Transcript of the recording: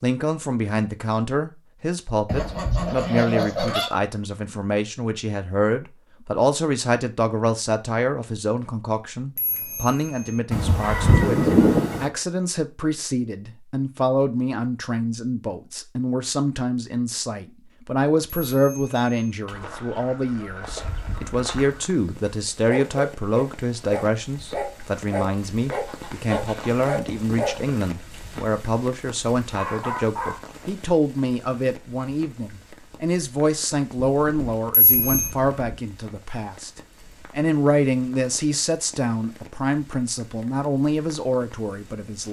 Lincoln from behind the counter, his pulpit, not merely repeated items of information which he had heard, but also recited doggerel satire of his own concoction, punning and emitting sparks of wit. Accidents have preceded and followed me on trains and boats, and were sometimes in sight, but I was preserved without injury through all the years. It was here, too, that his stereotype prologue to his digressions, That Reminds Me, became popular and even reached England, where a publisher so entitled a joke book. He told me of it one evening, and his voice sank lower and lower as he went far back into the past. And in writing this, he sets down a prime principle not only of his oratory, but of his life.